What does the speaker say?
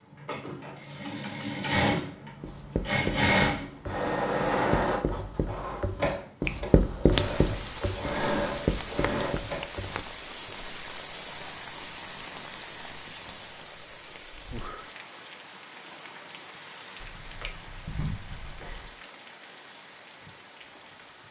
(no speech)